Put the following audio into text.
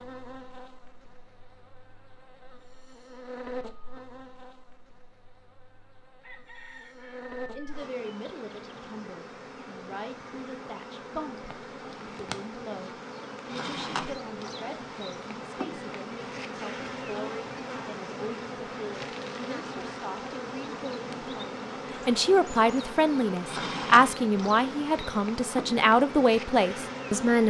Into the very middle of it he tumbled, right through the thatch, bump, the wind below. The magician put on his red coat and his face again made himself as boring and as old as the floor. The minister stopped and greeted the lady politely, and she replied with friendliness, asking him why he had come to such an out-of-the-way place. "Is mine